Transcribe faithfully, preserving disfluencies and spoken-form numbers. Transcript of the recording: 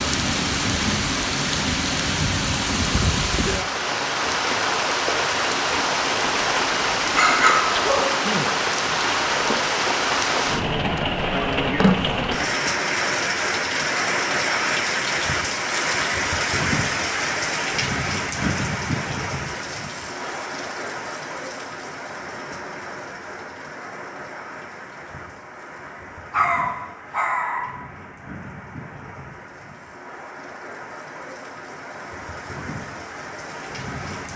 (no speech)